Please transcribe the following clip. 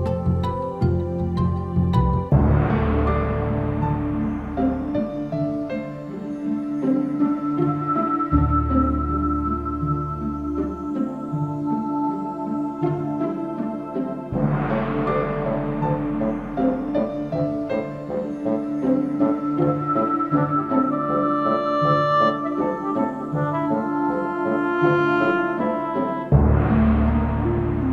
(no speech)